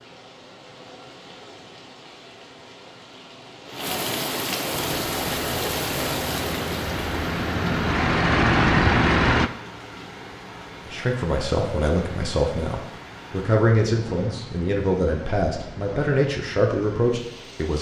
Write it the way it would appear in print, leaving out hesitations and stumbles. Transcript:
Shrink for myself when I look at myself now. Recovering its influence in the interval that had passed, my better nature sharply reproached it was